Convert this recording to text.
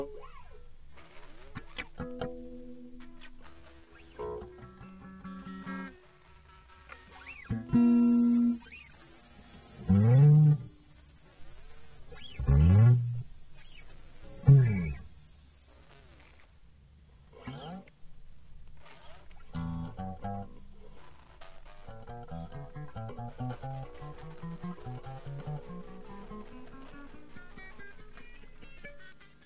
(no speech)